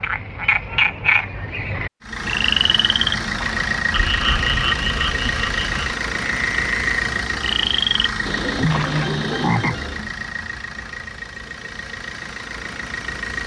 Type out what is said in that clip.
(no speech)